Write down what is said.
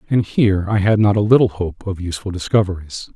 and here I had not a little hope of useful discoveries.